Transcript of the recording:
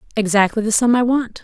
Exactly the sum I want.